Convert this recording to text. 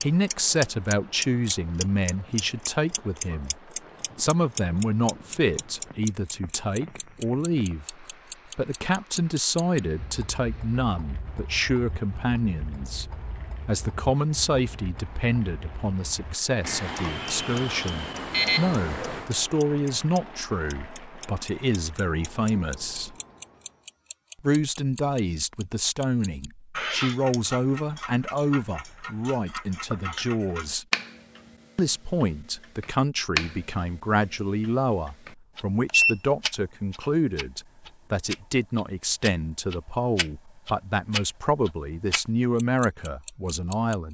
He next set about choosing the men he should take with him. Some of them were not fit either to take or leave, but the captain decided to take none but sure companions, as the common safety depended upon the success of the excursion. No, the story is not true, but it is very famous. Bruised and dazed with the stoning, she rolls over and over right into the jaws. At this point, the country became gradually lower, from which the doctor concluded that it did not extend to the pole, but that most probably this new America was an island.